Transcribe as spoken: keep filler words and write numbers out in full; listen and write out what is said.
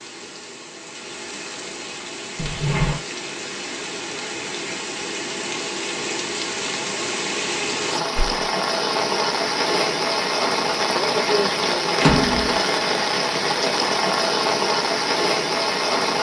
(no speech)